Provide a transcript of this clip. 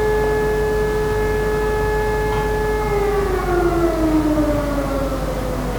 (no speech)